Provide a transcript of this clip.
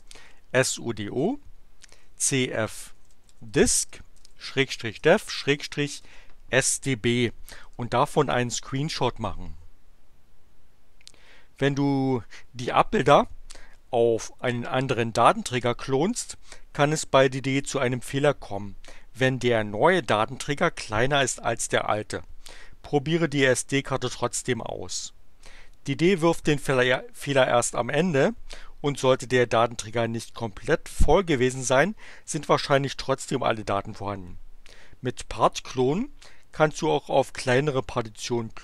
sudo cfdisk-dev-sdb und davon einen Screenshot machen. Wenn du die Abbilder auf einen anderen Datenträger klonst, kann es bei DD zu einem Fehler kommen, wenn der neue Datenträger kleiner ist als der alte. Probiere die SD-Karte trotzdem aus. DD wirft den Fehler erst am Ende und sollte der Datenträger nicht komplett voll gewesen sein, sind wahrscheinlich trotzdem alle Daten vorhanden. Mit Part-Klonen kannst du auch auf kleinere Partitionen